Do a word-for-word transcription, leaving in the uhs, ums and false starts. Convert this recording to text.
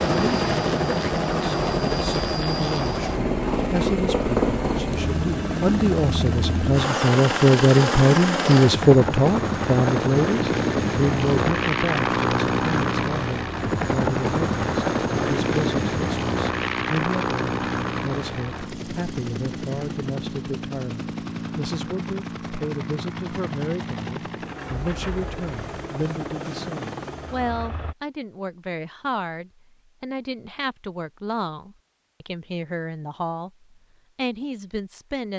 As he was packing his ship, Bundy also was a pleasant fellow for a wedding party. He was full of talk, fond of ladies. He enjoyed looking about as his acquaintance Albert gathered in readiness for his bosom mistress, and the other lady at his hip, happy in her far domestic retirement. Missus Woodley paid a visit to her married lover, and when she returned, Linda did the same. "Well, I didn't work very hard, and I didn't have to work long," I can hear her in the hall. "And he's been spendin'